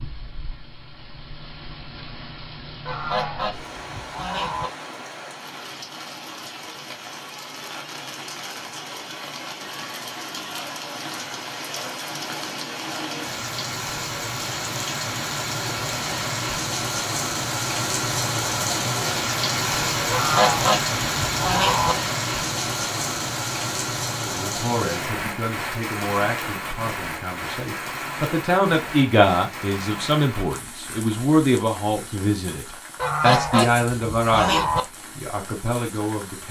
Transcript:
Take a more active part in the conversation. But the town of Iga is of some importance. It was worthy of a halt to visit it. That's the island of Araya, the archipelago of the